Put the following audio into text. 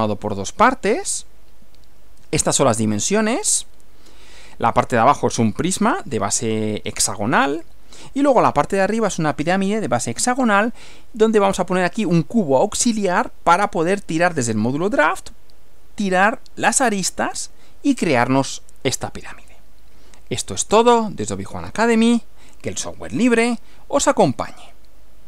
por dos partes. Estas son las dimensiones. La parte de abajo es un prisma de base hexagonal. Y luego la parte de arriba es una pirámide de base hexagonal, donde vamos a poner aquí un cubo auxiliar para poder tirar desde el módulo Draft, tirar las aristas y crearnos esta pirámide. Esto es todo desde Obi-Wan Academy. Que el software libre os acompañe.